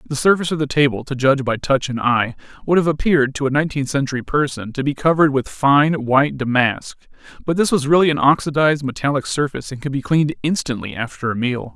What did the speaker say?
The surface of the table, to judge by touch and eye, would have appeared to a 19th century person to be covered with fine white damask, but this was really an oxidized metallic surface and could be cleaned instantly after a meal.